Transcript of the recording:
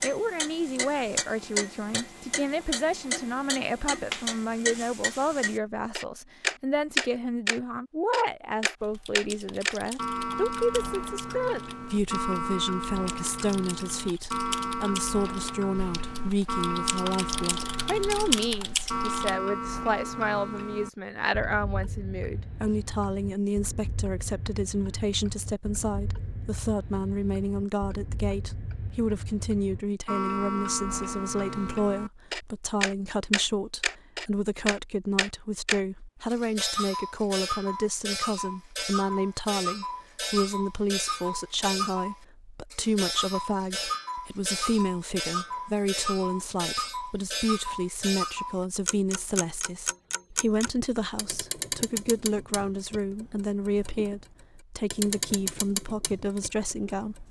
It were an easy way, Archie rejoined, to gain their possession to nominate a puppet from among your nobles, already your vassals, and then to get him to do harm. What? Asked both ladies in a breath. Don't keep us in suspense. Beautiful vision fell like a stone at his feet, and the sword was drawn out, reeking with her lifeblood. By no means, he said with a slight smile of amusement at her unwonted mood. Only Tarling and the inspector accepted his invitation to step inside, the third man remaining on guard at the gate. He would have continued retailing reminiscences of his late employer, but Tarling cut him short, and with a curt good night withdrew. Had arranged to make a call upon a distant cousin, a man named Tarling, who was in the police force at Shanghai, but too much of a fag. It was a female figure, very tall and slight, but as beautifully symmetrical as a Venus Celestis. He went into the house, took a good look round his room, and then reappeared, taking the key from the pocket of his dressing gown.